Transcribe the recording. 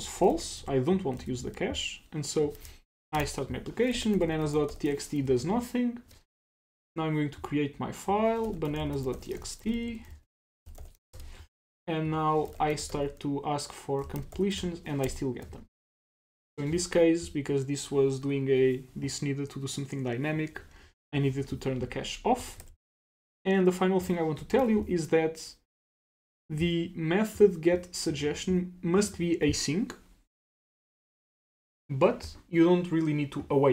false. I don't want to use the cache. And so I start my application, bananas.txt does nothing. Now I'm going to create my file, bananas.txt. And now I start to ask for completions and I still get them. So in this case, because this was doing this needed to do something dynamic, I needed to turn the cache off. And the final thing I want to tell you is that the method getSuggestion must be async, but you don't really need to await